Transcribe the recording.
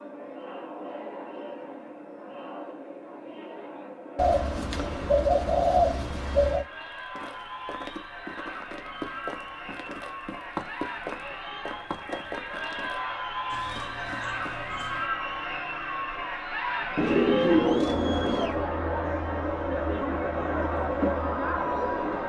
(no speech)